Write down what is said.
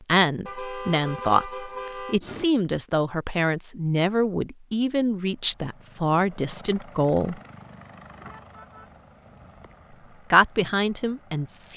And, Nan thought, it seemed as though her parents never would even reach that far distant goal. Got behind him and